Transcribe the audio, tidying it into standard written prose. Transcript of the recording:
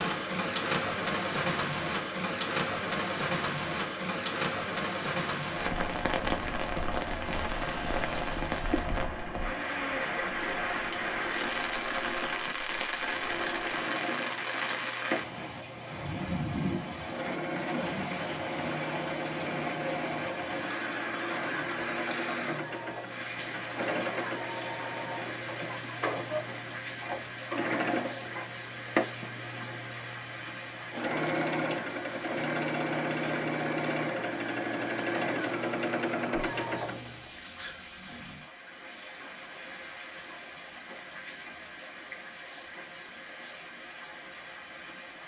(no speech)